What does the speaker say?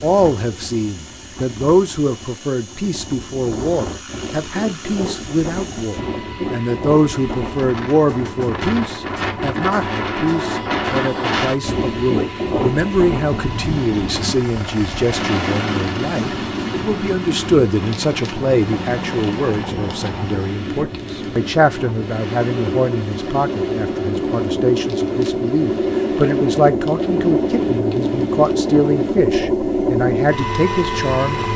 All have seen that those who have preferred peace before war have had peace without war, and that those who preferred war before peace have not had peace, but at the price of ruin. Remembering how continually Sicilianji's gestures were made light, it will be understood that in such a play the actual words are of secondary importance. I chaffed him about having a horn in his pocket after his protestations of disbelief, but it was like talking to a kitten that has been caught stealing fish, and I had to take his charm